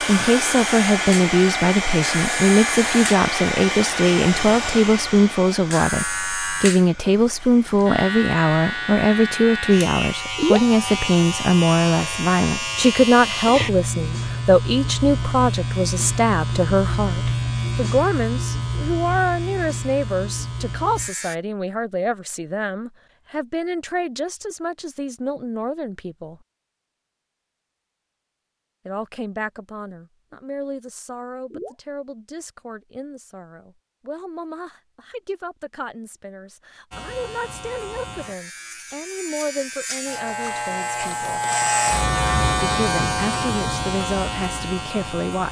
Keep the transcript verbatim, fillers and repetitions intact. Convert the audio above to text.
In case sulfur had been abused by the patient, we mix a few drops of Apis three in twelve tablespoonfuls of water, giving a tablespoonful every hour or every two or three hours, according as the pains are more or less violent. She could not help listening, though each new project was a stab to her heart. The Gormans, who are our nearest neighbors to Call Society, and we hardly ever see them, have been in trade just as much as these Milton Northern people. It all came back upon her, not merely the sorrow, but the terrible discord in the sorrow. Well, Mama, I give up the cotton spinners. I am not standing up for them, any more than for any other tradespeople. Be given, after which the result has to be carefully watched.